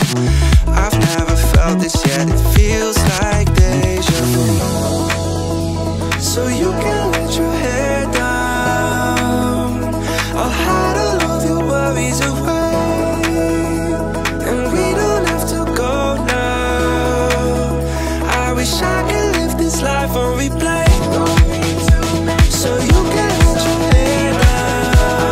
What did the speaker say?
I've never felt this yet, it feels like deja vu. So you can let your hair down, I'll hide all of your worries away, and we don't have to go now. I wish I could live this life on replay. So you can